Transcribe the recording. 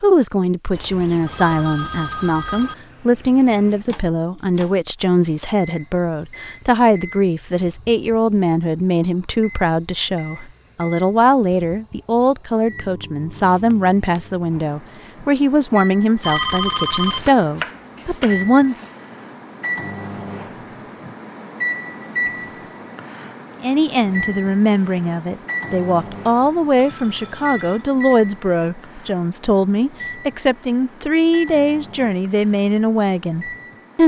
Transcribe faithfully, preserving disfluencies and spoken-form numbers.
"Who is going to put you in an asylum?" asked Malcolm, lifting an end of the pillow under which Jonesy's head had burrowed, to hide the grief that his eight-year-old manhood made him too proud to show. A little while later the old colored coachman saw them run past the window, where he was warming himself by the kitchen stove. "But there's one any end to the remembering of it. They walked all the way from Chicago to Lloydsboro, Jones told me, excepting three days' journey they made in a wagon.